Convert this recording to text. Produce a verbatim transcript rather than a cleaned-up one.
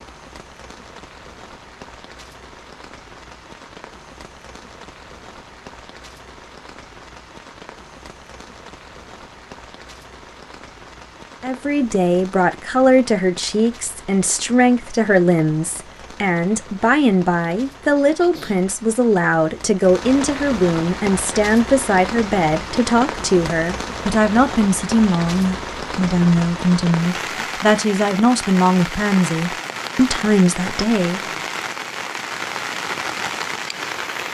Every day brought color to her cheeks and strength to her limbs, and by and by the little prince was allowed to go into her room and stand beside her bed to talk to her. But I've not been sitting long, Madame Nell continued. That is, I've not been long with Pansy. Sometimes that day.